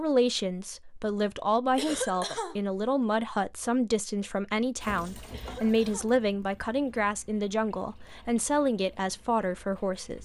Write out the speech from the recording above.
relations, but lived all by himself in a little mud hut some distance from any town, and made his living by cutting grass in the jungle and selling it as fodder for horses.